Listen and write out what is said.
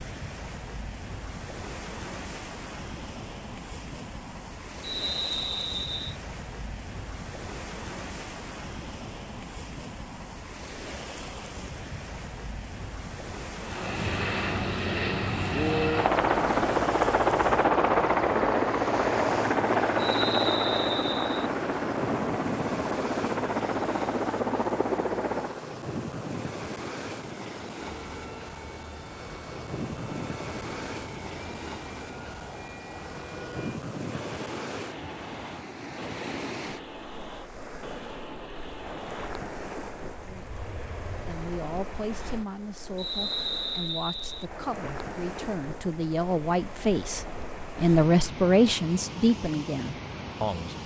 Then we all placed him on the sofa and watched the color return to the yellow-white face, and the respirations deepen again. Holmes